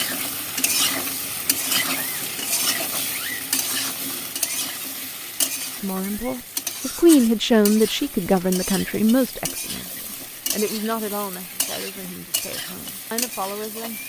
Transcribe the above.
More important, the queen had shown that she could govern the country most excellently, and it was not at all necessary for him to stay at home. And the followers then